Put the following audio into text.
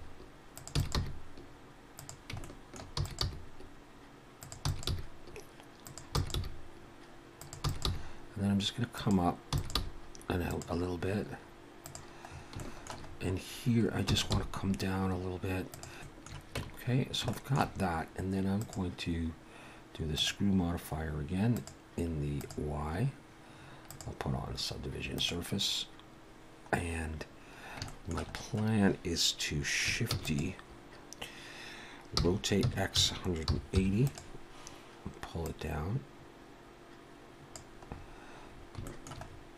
And then I'm just going to come up and out a little bit. And here I just want to come down a little bit. Okay, so I've got that, and then I'm going to do the screw modifier again in the Y. I'll put on subdivision surface, and my plan is to Shift-D, rotate X 180, and pull it down.